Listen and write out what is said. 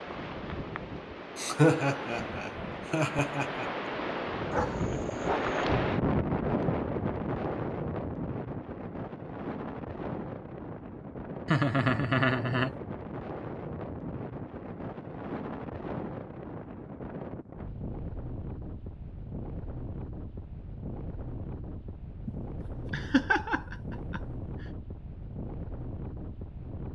(no speech)